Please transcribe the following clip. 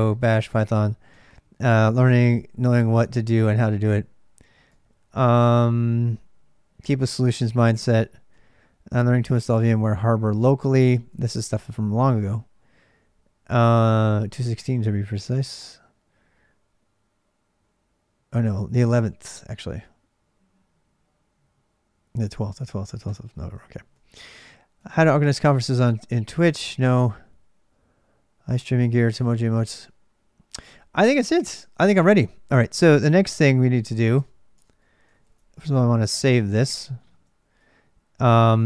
bash Python, knowing what to do and how to do it. Keep a solutions mindset. Learning to install VMware Harbor locally. This is stuff from long ago. 216 to be precise. Oh no, the 11th actually. The 12th of November. Okay. How to organize conferences in Twitch? No. Live streaming gear, emoji emotes. I think it's it. I think I'm ready. All right. So the next thing we need to do. First of all, I want to save this.